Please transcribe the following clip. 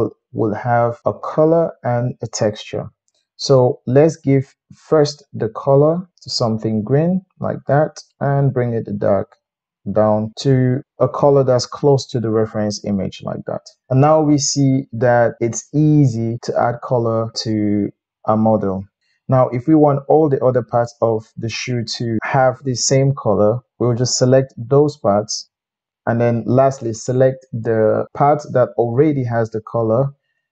will have a color and a texture. So let's give first the color to something green like that and bring it dark down to a color that's close to the reference image like that. And now we see that it's easy to add color to a model. Now, if we want all the other parts of the shoe to have the same color, we'll just select those parts. And then lastly, select the part that already has the color